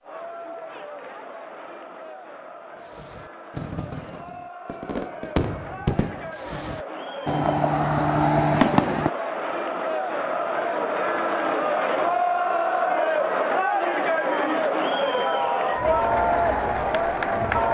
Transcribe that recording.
(no speech)